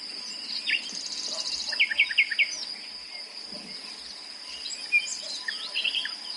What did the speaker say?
(no speech)